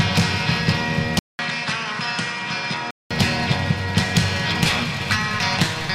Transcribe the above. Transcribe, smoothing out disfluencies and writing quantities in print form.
(no speech)